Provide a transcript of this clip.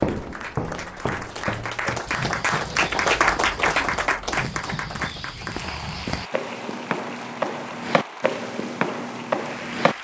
(no speech)